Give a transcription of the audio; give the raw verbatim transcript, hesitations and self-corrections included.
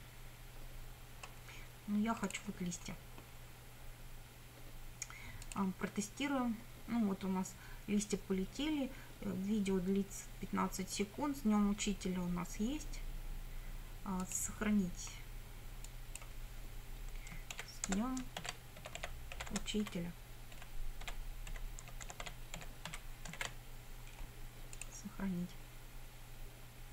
Но я хочу вот листья. Протестируем. Ну вот у нас листья полетели. Видео длится пятнадцать секунд. С Днем Учителя у нас есть. Сохранить. С Днем Учителя. Сохранить.